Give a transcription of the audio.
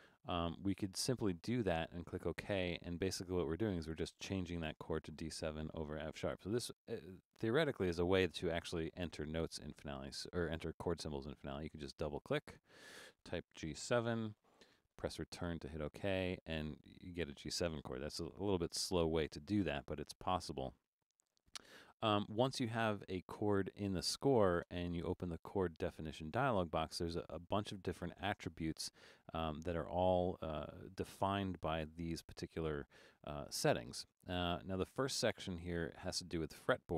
we could simply do that and click OK, and basically what we're doing is we're just changing that chord to D7 over F sharp. So this theoretically is a way to actually enter notes in Finale, or enter chord symbols in Finale. You could just double click, type G7, press return to hit OK, and you get a G7 chord. That's a little bit slow way to do that, but it's possible. Once you have a chord in the score and you open the chord definition dialog box, there's a bunch of different attributes that are all defined by these particular settings. Now the first section here has to do with fretboard.